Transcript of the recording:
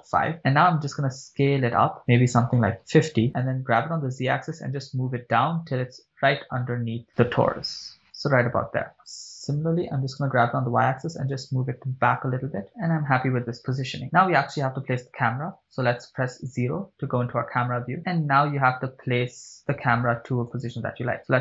5. And now I'm just going to scale it up, maybe something like 50, and then grab it on the z-axis and just move it down till it's right underneath the torus. So right about there. Similarly, I'm just going to grab it on the y-axis and just move it back a little bit, and I'm happy with this positioning. Now we actually have to place the camera. So let's press 0 to go into our camera view. And now you have to place the camera to a position that you like. So